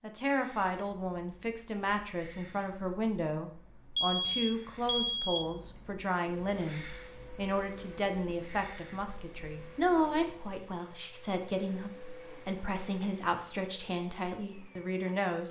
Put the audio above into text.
A terrified old woman fixed a mattress in front of her window on 2 clothes poles for drying linen, in order to deaden the effect of musketry. "No, I'm quite well," she said, getting up and pressing his outstretched hand tightly. The reader knows